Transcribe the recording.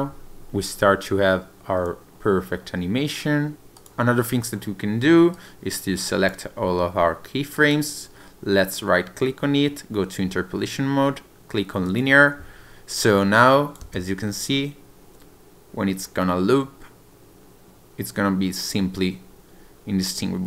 we start to have our perfect animation. Another thing that we can do is to select all of our keyframes. Let's right click on it, go to interpolation mode, click on linear. So now, as you can see, when it's gonna loop, it's gonna be simply indistinguishable.